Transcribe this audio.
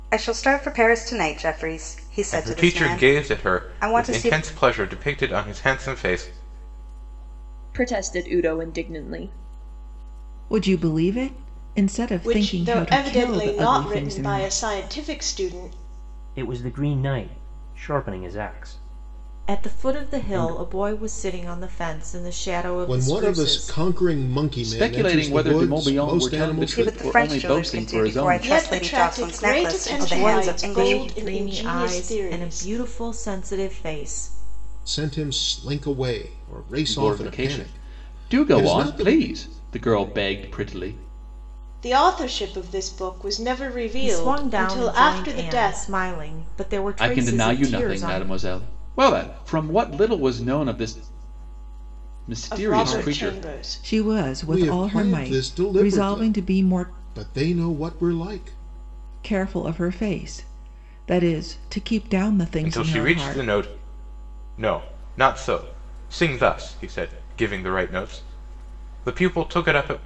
"I shall start for Paris tonight, Jeffries," he said to this man. The teacher gazed at her with intense pleasure depicted on his handsome face. Protested Udo indignantly. Would you believe it? Instead of thinking how to kill the ugly things in her... Which, though evidently not written by a scientific student... It was the Green Knight, sharpening his axe. At the foot of the hill, a boy was sitting on the fence in the shadow of the spruces. When one of us conquering monkey men speculating whether de Morbihan were telling the truth or only boasting for his own. Yet attracted great attention by its bold and ingenious theories and a beautiful, sensitive face. Sent him slink away or race off in a panic. Do go on, please, the girl begged prettily. The authorship of this book was never revealed until after the death. Smiling, but there were traces of tears. I can deny you nothing, mademoiselle. Well then, from what little was known of this mysterious creature, she was, with all her might, resolving to be more... But they know what we're like. Careful of her face. That is, to keep down the things in her heart. Until she reached the note. No, not so. Sing thus, he said, giving the right notes. The pupil took it up